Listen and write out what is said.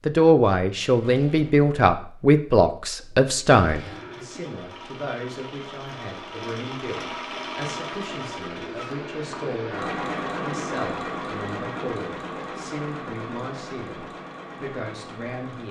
The doorway shall then be built up with blocks of stone, similar to those of which I had the room built, a sufficiency of which was stored up myself and on the floor, sealed with my seal, who goes round here.